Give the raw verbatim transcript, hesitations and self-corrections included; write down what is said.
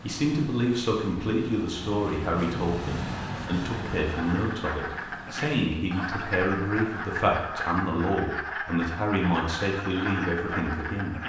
He seemed to believe so completely the story Harry told him, and took careful notes of it, saying he would prepare a brief of the facts and the law, and that Harry might safely leave everything to him.